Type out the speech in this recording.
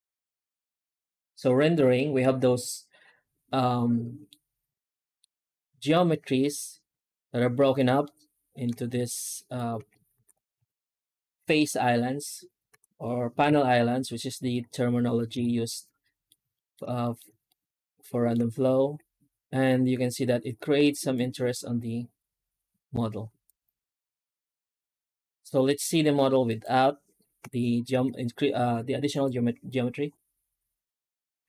So rendering, we have those geometries that are broken up into this face islands or panel islands, which is the terminology used for random flow. And you can see that it creates some interest on the model. So let's see the model without the additional geometry.